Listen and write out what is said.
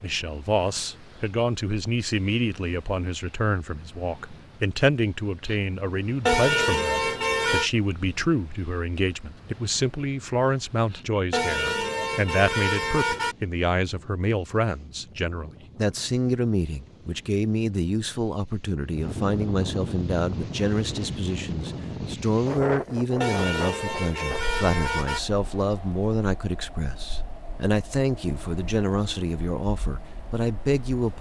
Michel Voss had gone to his niece immediately upon his return from his walk, intending to obtain a renewed pledge from her that she would be true to her engagement. It was simply Florence Mountjoy's hair, and that made it perfect in the eyes of her male friends generally. That singular meeting, which gave me the useful opportunity of finding myself endowed with generous dispositions, stronger even than my love for pleasure, flattered my self-love more than I could express. And I thank you for the generosity of your offer, but I beg you will